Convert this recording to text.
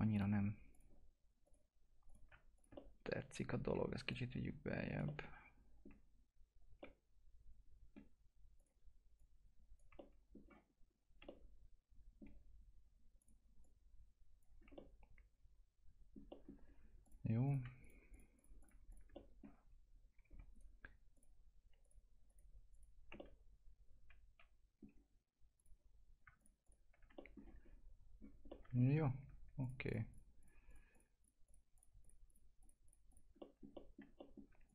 Annyira nem tetszik a dolog, ezt kicsit vigyük beljebb. Jó. Jó, oké.